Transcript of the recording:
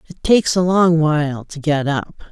It takes a long while to get up.